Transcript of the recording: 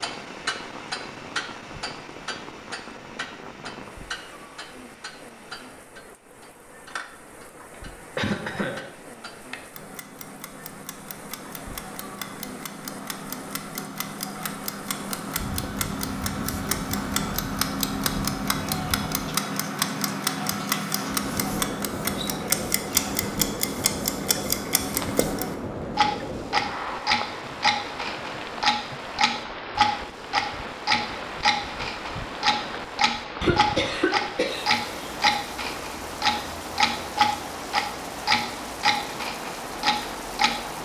(no speech)